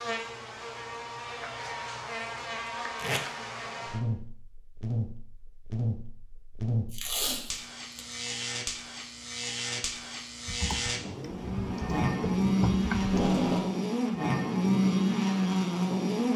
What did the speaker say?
(no speech)